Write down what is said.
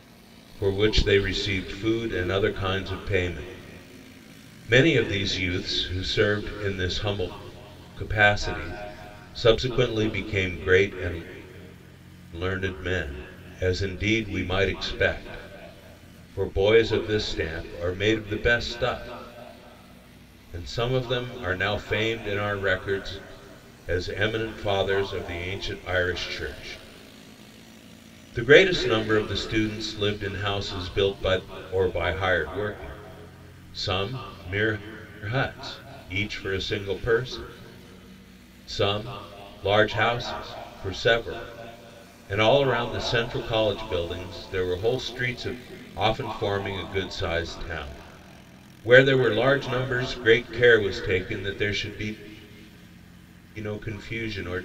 for which they received food and other kinds of payment. Many of these youths who served in this humble capacity subsequently became great and learned men, as indeed we might expect, for boys of this stamp are made of the best stuff, and some of them are now famed in our records as eminent fathers of the ancient Irish Church. The greatest number of the students lived in houses built by or by hired workmen, some mere huts, each for a single person, some large houses for several, and all around the central college buildings there were whole streets often forming a good-sized town. Where there were large numbers, great care was taken that there should be no confusion or